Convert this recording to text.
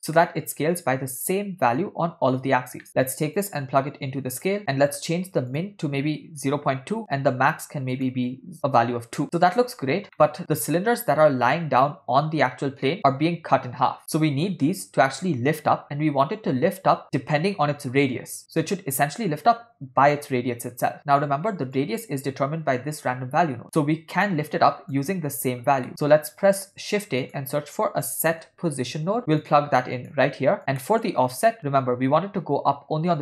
so that it scales by the same value on all of the axes. Let's take this and plug it into the scale, and let's change the min to maybe 0.2 and the max can maybe be a value of 2. So that looks great, but the cylinders that are lying down on the actual plane are being cut in half. So we need these to actually lift up, and we want it to lift up depending on its radius. So it should essentially lift up by its radius itself. Now remember, the radius is determined by this random value node. So we can lift it up using the same value. So let's press Shift A and search for a set position node. We'll plug that in right here. And for the offset, remember, we want it to go up only on the